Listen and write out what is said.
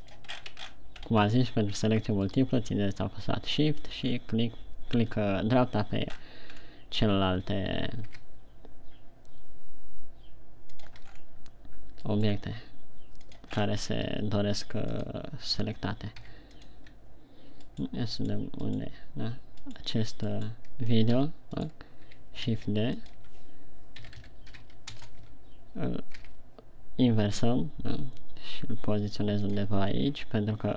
cum am zis, pentru selecție multiplă țineți apăsat Shift și clică dreapta pe celelalte obiecte care se doresc selectate. Ia să vedem unde, da? Acest video, da? Shift D, îl inversăm, da? Și îl poziționez undeva aici, pentru că